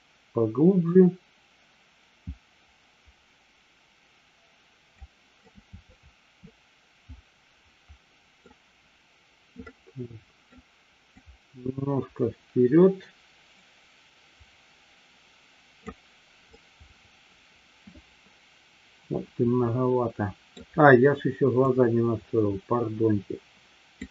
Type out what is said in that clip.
поглубже. Немножко вперед. Как-то многовато. А, я же еще глаза не настроил, пардоньте.